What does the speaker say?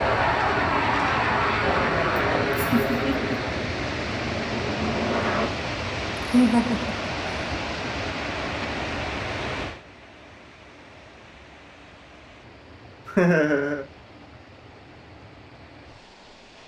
(no speech)